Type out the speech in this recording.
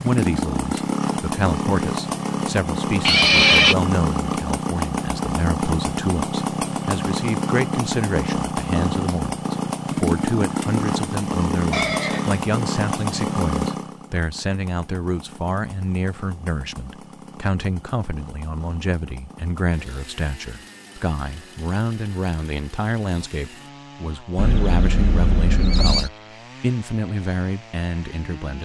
One of these lilies, the caloportus, several species of which are well known in California as the Mariposa tulips, has received great consideration at the hands of the Mormons, for to it hundreds of them owe their lives. Like young sapling sequoias, they are sending out their roots far and near for nourishment, counting confidently on longevity and grandeur of stature. Sky, round and round the entire landscape, was one ravishing revelation of color, infinitely varied and interblended.